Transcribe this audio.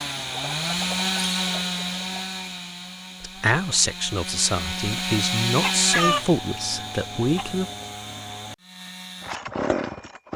Our section of society is not so faultless that we can